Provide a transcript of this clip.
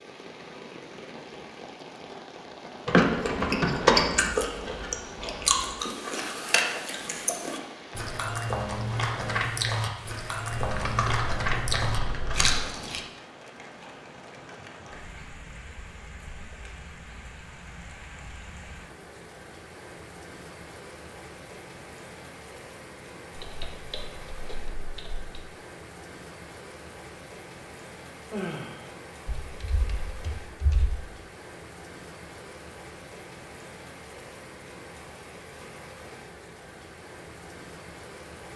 (no speech)